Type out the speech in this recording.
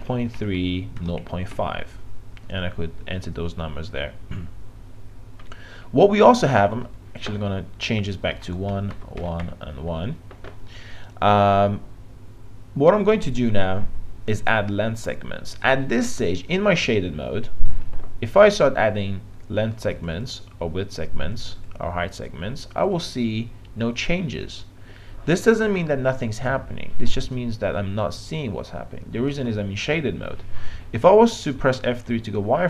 0.3, 0.5, and I could enter those numbers there. What we also have, I'm actually going to change this back to 1, 1, and 1. What I'm going to do now is add length segments. At this stage, in my shaded mode, if I start adding length segments or width segments or height segments, I will see no changes. This doesn't mean that nothing's happening. This just means that I'm not seeing what's happening. The reason is I'm in shaded mode. If I was to press F3 to go wireframe